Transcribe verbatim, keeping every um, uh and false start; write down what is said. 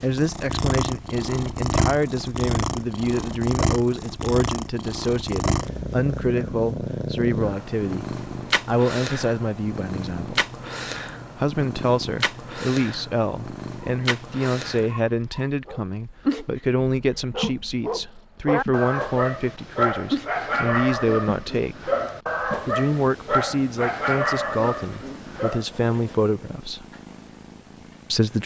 as this explanation is in entire disagreement with the view that the dream owes its origin to dissociated, uncritical cerebral activity. I will emphasize my view by an example. Husband tells her, Elise, L, and her fiancé had intended coming, but could only get some cheap seats, three for one foreign fifty cruisers, and these they would not take. The dream work proceeds like Francis Galton with his family photographs. Says the